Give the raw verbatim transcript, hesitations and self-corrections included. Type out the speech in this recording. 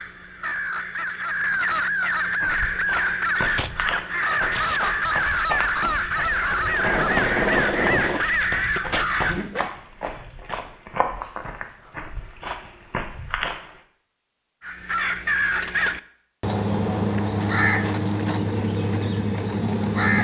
(no speech)